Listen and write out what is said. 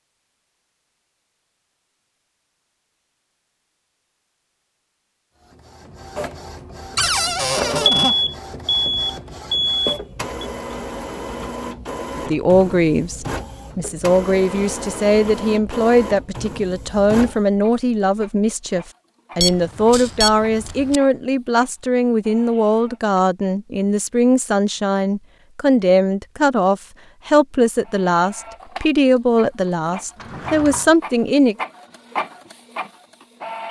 The Orgreaves. Mrs. Orgreave used to say that he employed that particular tone from a naughty love of mischief, and in the thought of Darius ignorantly blustering within the walled garden, in the spring sunshine, condemned, cut off, helpless at the last, pitiable at the last, there was something in it